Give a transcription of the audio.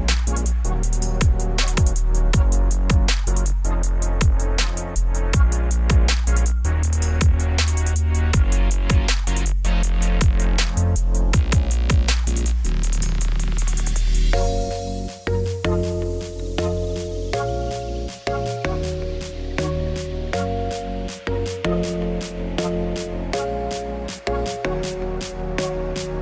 (no speech)